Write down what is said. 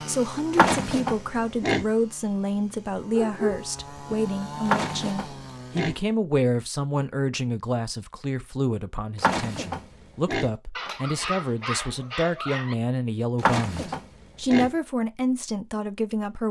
So hundreds of people crowded the roads and lanes about Leah Hurst, waiting and watching. He became aware of someone urging a glass of clear fluid upon his attention, looked up, and discovered this was a dark young man in a yellow garment. She never for an instant thought of giving up her